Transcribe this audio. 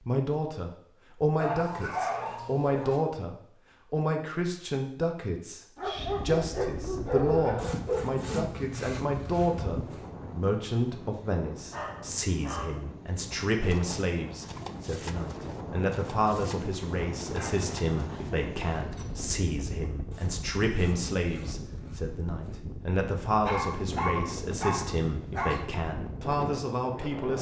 My daughter, oh my ducats, oh my daughter, oh my Christian ducats, justice, the law, my ducats and my daughter. Merchant of Venice, seize him and strip him slaves, said the knight, and let the fathers of his race assist him if they can. Seize him and strip him slaves, said the knight, and let the fathers of his race assist him if they can. Fathers of our people,